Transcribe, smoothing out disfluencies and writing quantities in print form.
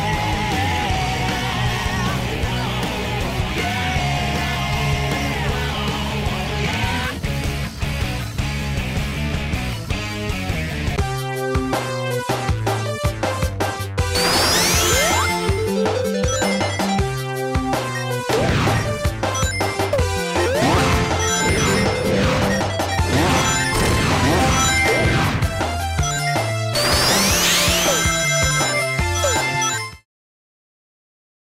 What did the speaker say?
(no speech)